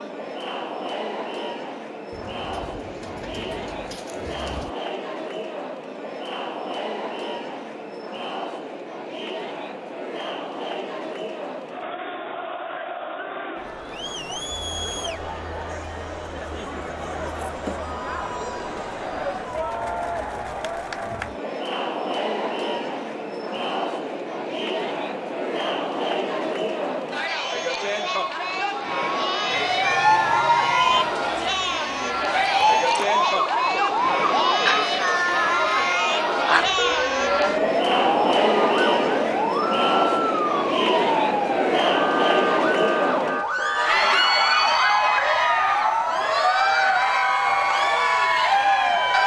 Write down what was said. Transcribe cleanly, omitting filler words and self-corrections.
(no speech)